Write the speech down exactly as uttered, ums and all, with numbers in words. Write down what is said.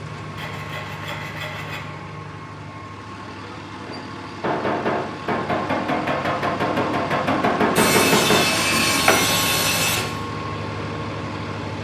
(no speech)